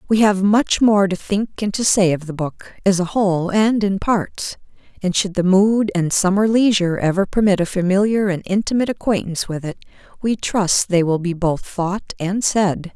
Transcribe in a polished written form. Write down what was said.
We have much more to think and to say of the book, as a whole and in parts, and should the mood and summer leisure ever permit a familiar and intimate acquaintance with it, we trust they will be both thought and said.